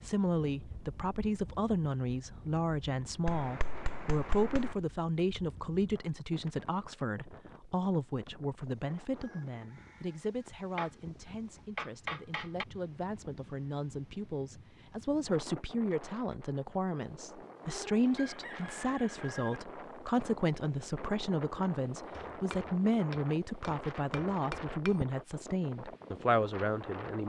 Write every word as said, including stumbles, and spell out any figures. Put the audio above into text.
Similarly, the properties of other nunneries, large and small, were appropriate for the foundation of collegiate institutions at Oxford, all of which were for the benefit of men. It exhibits Herod's intense interest in the intellectual advancement of her nuns and pupils, as well as her superior talent and acquirements. The strangest and saddest result, consequent on the suppression of the convents, was that men were made to profit by the loss which women had sustained. The flowers around him, and he